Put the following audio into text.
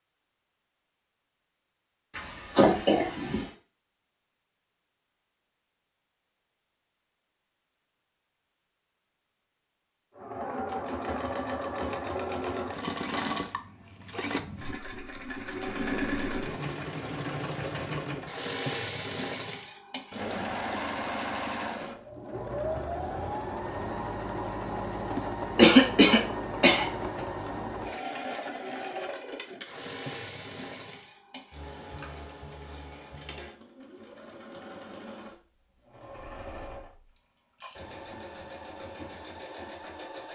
(no speech)